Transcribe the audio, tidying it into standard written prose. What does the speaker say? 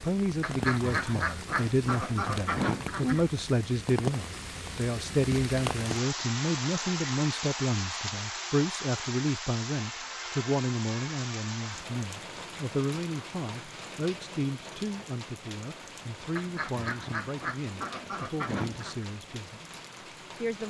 Ponies are to begin work tomorrow. They did nothing today, but the motor sledges did well. They are steadying down to their work and made nothing but non-stop runs today. Bruce, after relief by Rennick, took one in the morning and one in the afternoon. Of the remaining 5, Oates deemed 2 unfit for work and 3 requiring some breaking in before getting to serious business. Here's the